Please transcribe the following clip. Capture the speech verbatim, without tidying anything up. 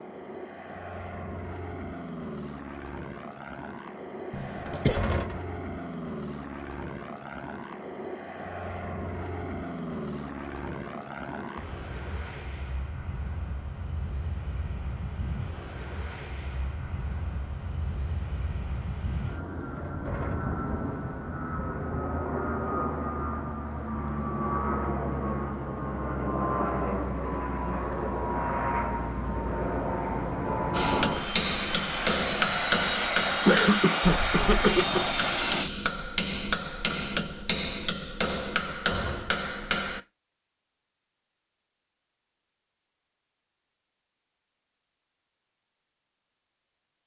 (no speech)